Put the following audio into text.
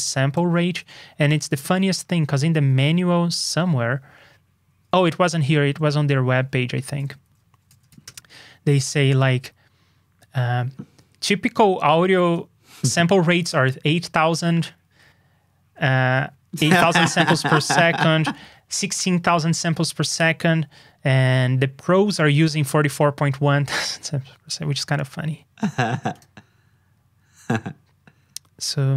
sample rate. And it's the funniest thing because in the manual somewhere, oh, it wasn't here, it was on their webpage, I think. They say like typical audio sample rates are 8,000 samples per second, 16,000 samples per second, and the pros are using 44.1, which is kind of funny. So